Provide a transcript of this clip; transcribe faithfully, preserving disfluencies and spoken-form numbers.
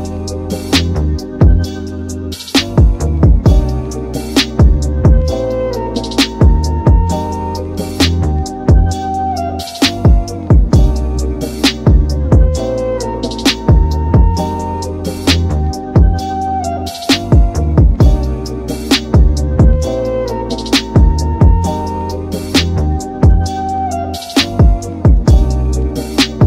(no speech)